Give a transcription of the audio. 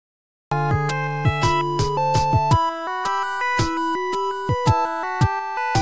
(no speech)